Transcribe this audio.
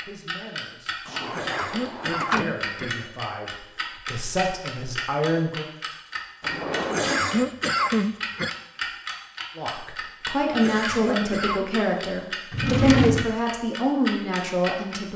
His manners were very dignified, the set of his iron lock. Quite a natural and typical character. But then it is perhaps the only natural and typical